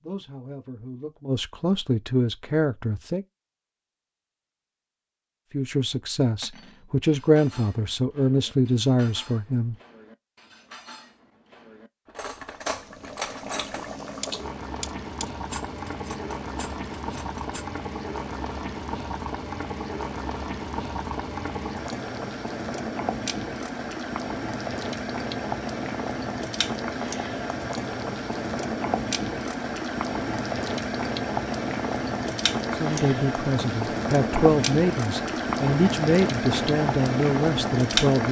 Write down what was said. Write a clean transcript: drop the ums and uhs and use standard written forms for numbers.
Those, however, who look most closely to his character think future success, which his grandfather so earnestly desires for him. Someday be president, have 12 maidens, and each maiden to stand on no less than a 12